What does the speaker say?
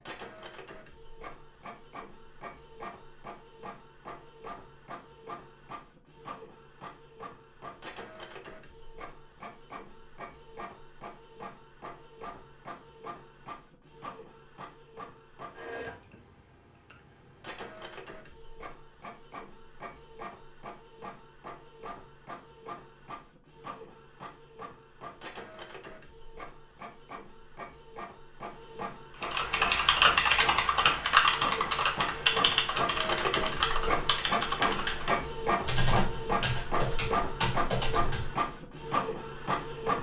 (no speech)